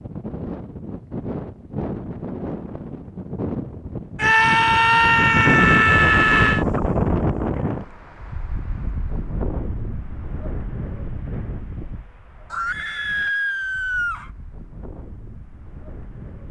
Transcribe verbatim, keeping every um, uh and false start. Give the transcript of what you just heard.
(no speech)